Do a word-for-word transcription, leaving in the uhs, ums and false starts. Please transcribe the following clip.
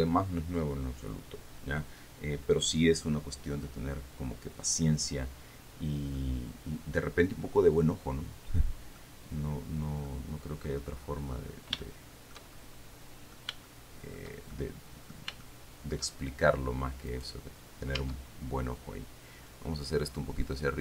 Además no es nuevo en absoluto, ¿ya? Eh, pero sí es una cuestión de tener como que paciencia y, y de repente un poco de buen ojo, ¿no? No, no, no creo que haya otra forma de, de, eh, de, de explicarlo más que eso, de tener un buen ojo ahí. Vamos a hacer esto un poquito hacia arriba.